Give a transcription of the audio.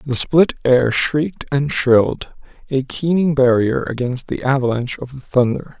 The split air shrieked and shrilled, a keening barrier against the avalanche of the thunder.